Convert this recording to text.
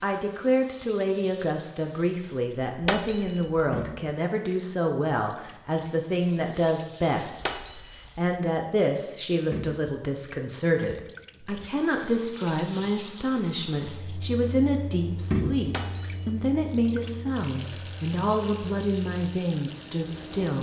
I declared to Lady Augusta briefly that nothing in the world can ever do so well as the thing that does best, and at this she looked a little disconcerted. I cannot describe my astonishment. She was in a deep sleep, and then it made a sound, and all the blood in my veins stood still.